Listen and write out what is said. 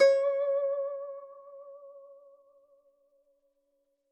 (no speech)